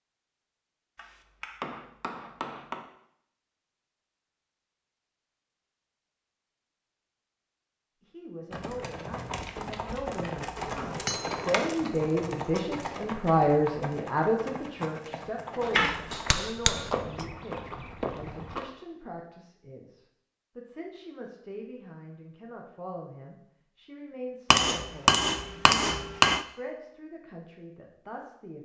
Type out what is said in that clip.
He was a noble knight from a nobleman's house. Then he bade the bishops and priors and the abbots of the church step forward and anoint a new king, as the Christian practice is. But since she must stay behind and cannot follow him, she remains solitary, and rumor spreads through the country that thus the